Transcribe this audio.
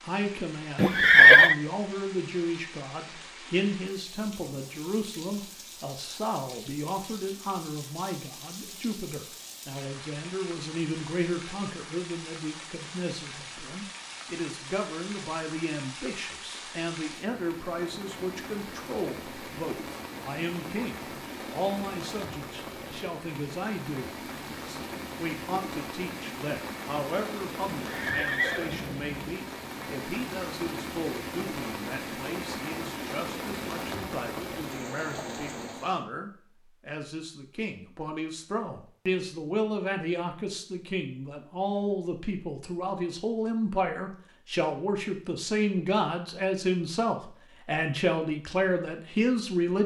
I command on the altar of the Jewish God in his temple at Jerusalem, a sow be offered in honor of my god, Jupiter. Alexander was an even greater conqueror than Nebuchadnezzar had been. It is governed by the ambitious and the enterprises which control both. I am king. All my subjects shall think as I do. We ought to teach that, however humble man's station may be, if he does his full duty in that place, he is just as much entitled to the American people's honor as is the king upon his throne. It is the will of Antiochus the king that all the people throughout his whole empire shall worship the same gods as himself, and shall declare that his religion